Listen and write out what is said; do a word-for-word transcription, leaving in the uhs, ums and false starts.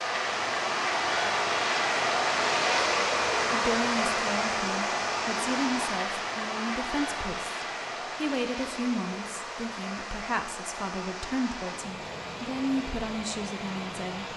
During this colloquy, had seated himself along the defense post. He waited a few moments, thinking perhaps his father would turn towards him. Then he put on his shoes again and said,